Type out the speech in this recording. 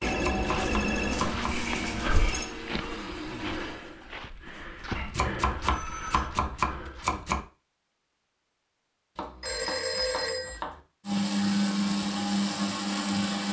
(no speech)